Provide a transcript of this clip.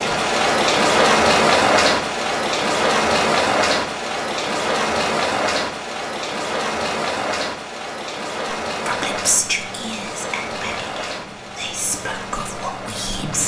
From lips to ears and back again, they spoke of what we heaped